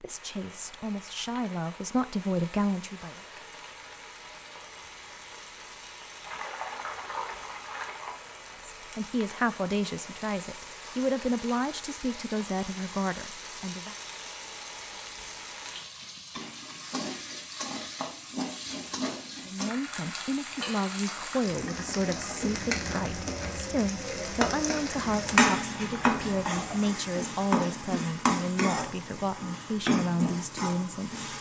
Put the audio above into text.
This chaste, almost shy love was not devoid of gallantry by and he is half audacious who tries it. He would have been obliged to speak to Cosette of her garter, and immense and innocent love recoiled with a sort of sacred fright. Still, though unknown to hearts intoxicated with purity, nature is always present and will not be forgotten, patient around these two innocents.